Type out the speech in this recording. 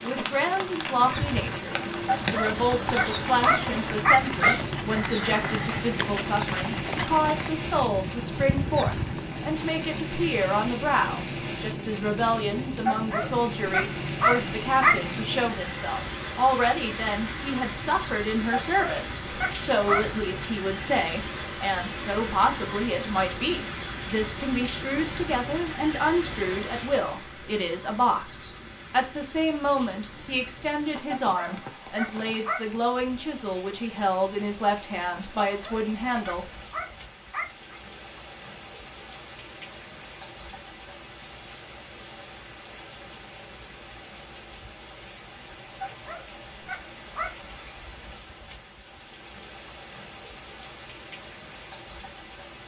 With grand and lofty natures, the revolts of the flesh and the senses, when subjected to physical suffering, cause the soul to spring forth, and make it appear on the brow, just as rebellions among the soldiery spurred the captain to show himself. Already, then, he had suffered in her service, so at least he would say, and so possibly it might be. This can be screwed together and unscrewed at will. It is a box. At the same moment he extended his arm, and laid the glowing chisel which he held in his left hand by its wooden handle.